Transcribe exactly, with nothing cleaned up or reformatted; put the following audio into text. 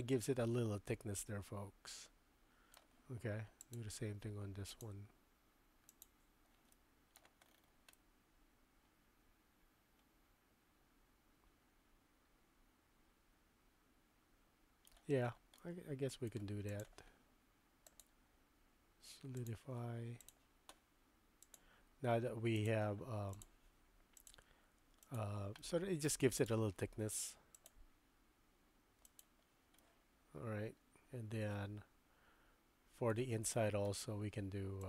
It gives it a little thickness there, folks. Okay, do the same thing on this one. Yeah, I, I guess we can do that. Solidify. Now that we have, um, uh, so it just gives it a little thickness. All right, and then for the inside also we can do